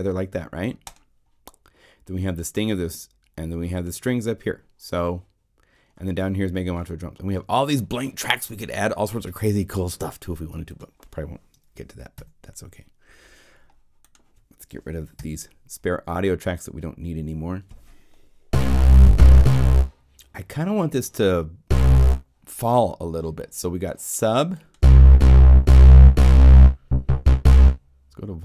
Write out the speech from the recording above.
like that, right? Then we have the sting of this, and then we have the strings up here. So, and then down here is Mega Mantra drums. And we have all these blank tracks we could add all sorts of crazy cool stuff to if we wanted to, but probably won't get to that, but that's okay. Let's get rid of these spare audio tracks that we don't need anymore. I kind of want this to fall a little bit. So we got sub. Let's go to